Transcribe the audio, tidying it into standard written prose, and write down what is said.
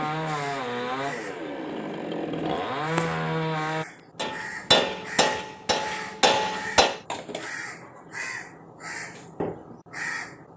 (no speech)